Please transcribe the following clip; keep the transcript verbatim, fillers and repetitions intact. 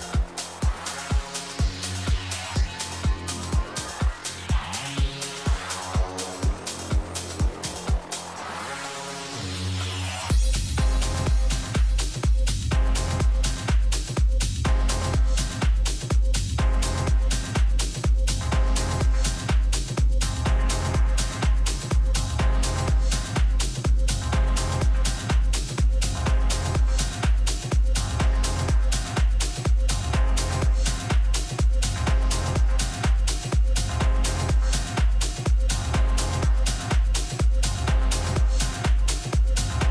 (no speech)